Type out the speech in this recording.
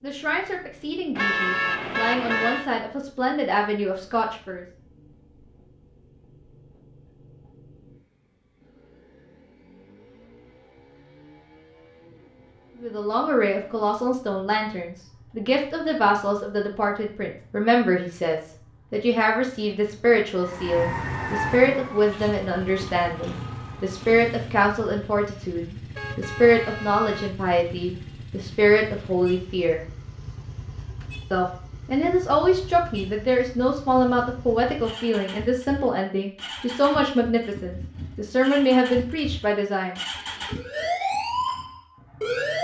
The shrines are of exceeding beauty, lying on one side of a splendid avenue of Scotch firs. With a long array of colossal stone lanterns, the gift of the vassals of the departed prince. Remember, he says, that you have received the spiritual seal, the spirit of wisdom and understanding, the spirit of counsel and fortitude, the spirit of knowledge and piety, the spirit of holy fear. And it has always struck me that there is no small amount of poetical feeling in this simple ending to so much magnificence. The sermon may have been preached by design.